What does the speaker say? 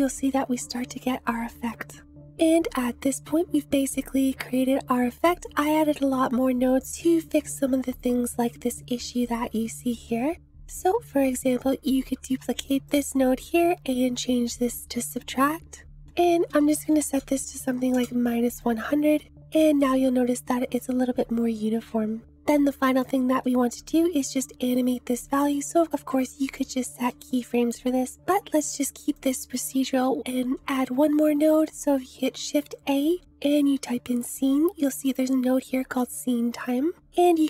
you'll see that we start to get our effect. And at this point, we've basically created our effect. I added a lot more nodes to fix some of the things like this issue that you see here. So for example, you could duplicate this node here and change this to subtract. And I'm just going to set this to something like -100. And now you'll notice that it's a little bit more uniform. Then the final thing that we want to do is just animate this value. So of course you could just set keyframes for this, but let's just keep this procedural and add one more node. So if you hit Shift A and you type in scene, you'll see there's a node here called scene time. And you